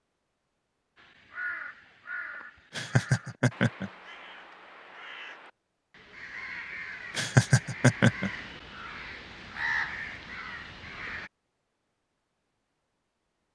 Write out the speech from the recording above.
(no speech)